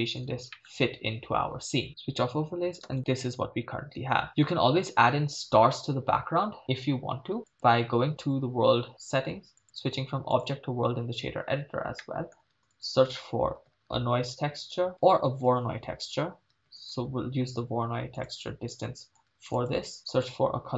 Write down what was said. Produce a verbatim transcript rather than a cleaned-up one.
list fit into our scene. Switch off overlays, and this is what we currently have. You can always add in stars to the background if you want to by going to the world settings, switching from object to world in the shader editor as well. Search for a noise texture or a Voronoi texture. So we'll use the Voronoi texture distance for this. Search for a color